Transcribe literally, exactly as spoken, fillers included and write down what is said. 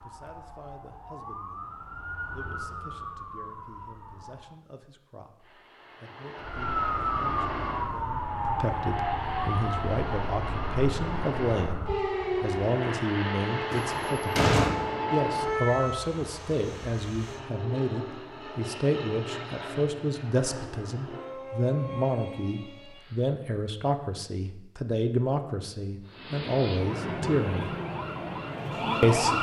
To satisfy the husbandman, it was sufficient to guarantee him possession of his crop, admit protected in his right of occupation of land, as long as he remained its cultivator. Yes, of our civil state, as you have made it, a state which at first was despotism, then monarchy, then aristocracy, today democracy, and always tyranny.